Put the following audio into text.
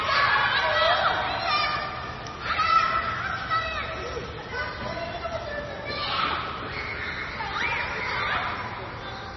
(no speech)